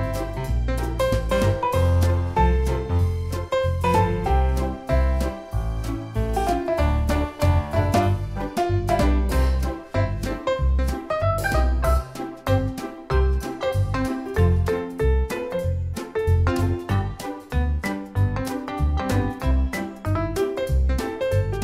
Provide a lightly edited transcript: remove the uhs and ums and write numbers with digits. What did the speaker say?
(no speech)